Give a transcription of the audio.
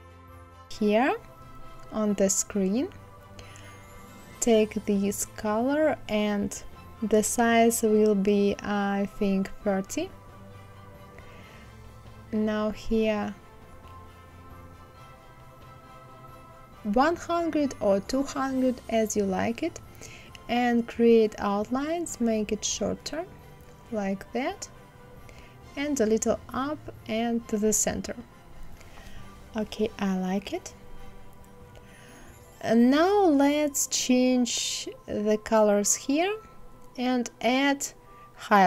Here on the screen, take this color, and the size will be, I think, 30. Now here 100 or 200 as you like it, and create outlines, make it shorter like that, and a little up and to the center. Okay, I like it. And now let's change the colors here and add highlights.